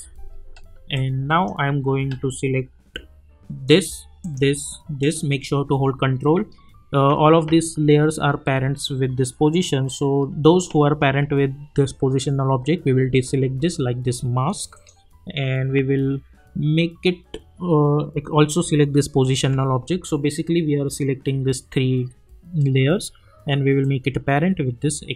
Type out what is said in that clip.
And now I am going to select this. Make sure to hold Control. All of these layers are parents with this position, so those who are parent with this positional object, we will deselect this like this mask, and we will make it also select this positional object. So basically we are selecting this 3 layers and we will make it a parent with this